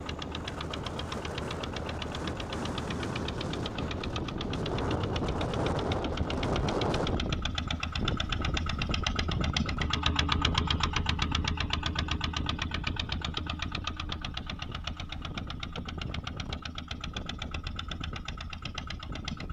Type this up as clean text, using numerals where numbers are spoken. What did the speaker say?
(no speech)